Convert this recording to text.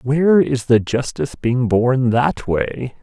Where is the justice being born that way?